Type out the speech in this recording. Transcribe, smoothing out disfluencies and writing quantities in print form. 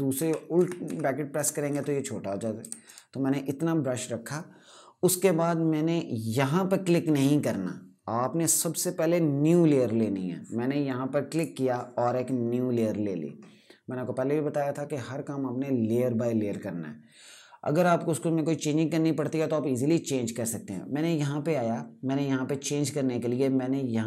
दूसरे उल्ट bracket press करेंगे तो ये छोटा हो जाता है। तो मैंने इतना ब्रश रखा। उसके बाद मैंने यहाँ पर क्लिक नहीं करना, आपने सबसे पहले न्यू लेयर लेनी है। मैंने यहाँ पर क्लिक किया और एक न्यू लेयर ले ली। मैंने आपको पहले भी बताया था कि हर काम आपने लेयर बाय लेयर करना है। अगर आपको उसको में कोई चेंजिंग करनी पड़ती है तो आप इजीली चेंज कर सकते हैं। मैंने यहाँ पे आया, मैंने यहाँ पे चेंज करने के लिए मैंने यहाँ